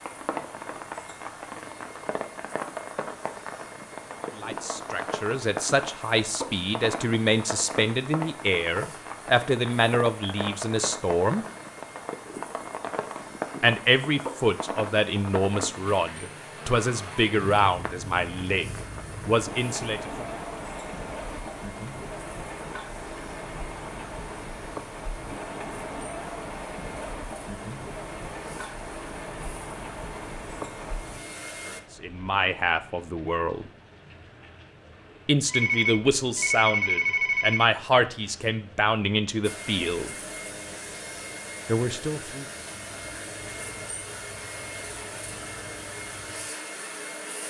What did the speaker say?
Light structures at such high speed as to remain suspended in the air after the manner of leaves in a storm. And every foot of that enormous rod, 'twas as big around as my leg, was insulated from... in my half of the world. Instantly the whistle sounded, and my hearties came bounding into the field. There were still 3...